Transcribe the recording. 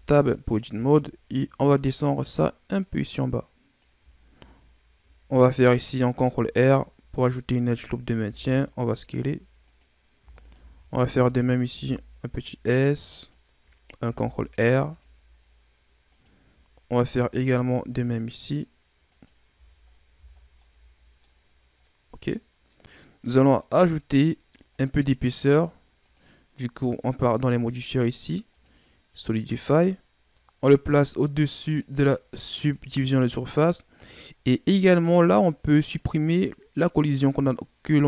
Tab pour Edit Mode et on va descendre ça un peu ici en bas. On va faire ici en CTRL R pour ajouter une edge loop de maintien. On va scaler. On va faire de même ici un petit S, un CTRL R. On va faire également de même ici. Ok. Nous allons ajouter un peu d'épaisseur. Du coup, on part dans les modifiers ici. Solidify. On le place au-dessus de la subdivision de surface. Et également là, on peut supprimer la collision que